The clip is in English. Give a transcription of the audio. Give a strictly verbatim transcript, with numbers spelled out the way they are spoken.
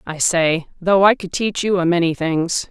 I say, though I could teach you a many things.